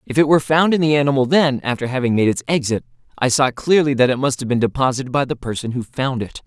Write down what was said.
If it were found in the animal then, after having made its exit, I saw clearly that it must have been deposited by the person who found it.